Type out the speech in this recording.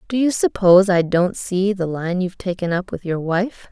Do you suppose I don't see the line you've taken up with your wife?